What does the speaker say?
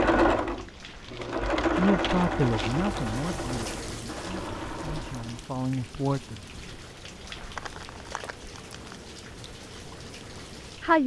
And I thought there was nothing. What was sunshine falling athwart the